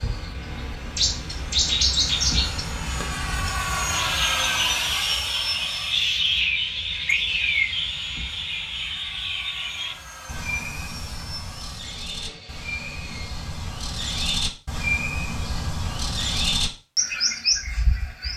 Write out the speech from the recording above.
(no speech)